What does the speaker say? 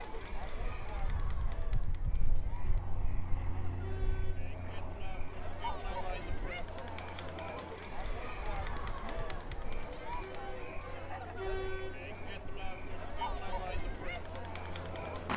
(no speech)